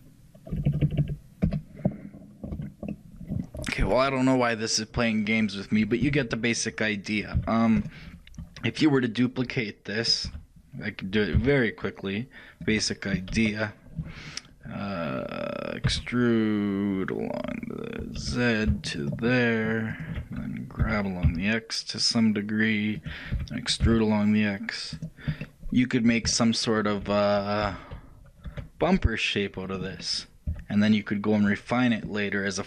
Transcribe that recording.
Okay, well, I don't know why this is playing games with me, but you get the basic idea. If you were to duplicate this, I could do it very quickly. Basic idea. Extrude along the Z to there, then grab along the X to some degree, extrude along the X. You could make some sort of bumper shape out of this, and then you could go and refine it later as a